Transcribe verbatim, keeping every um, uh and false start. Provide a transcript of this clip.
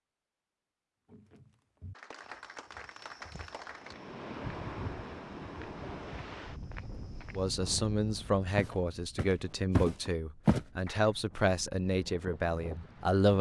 Was a summons from headquarters to go to Timbuktu and help suppress a native rebellion. I love